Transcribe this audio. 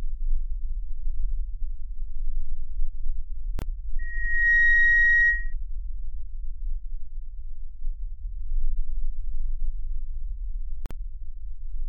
(no speech)